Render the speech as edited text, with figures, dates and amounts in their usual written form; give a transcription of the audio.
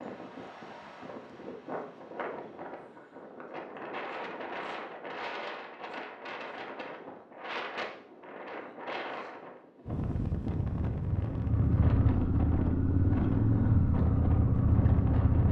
(no speech)